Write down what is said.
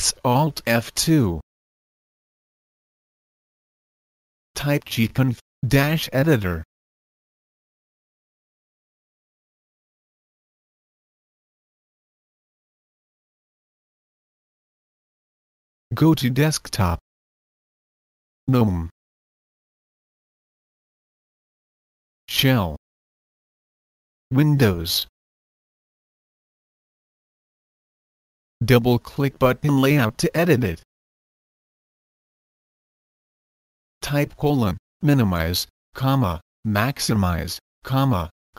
Alt F2. Type gconf-editor. Go to desktop. GNOME. Shell. Windows. Double-click button layout to edit it. Type : minimize, maximize,